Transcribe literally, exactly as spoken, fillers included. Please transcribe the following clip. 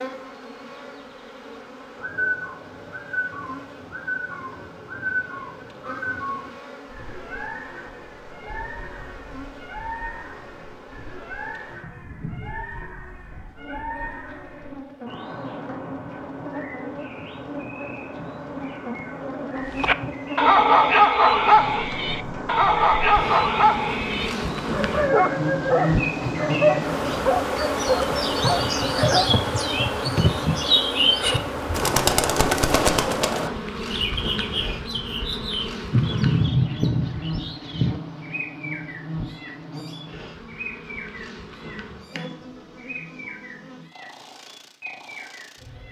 (no speech)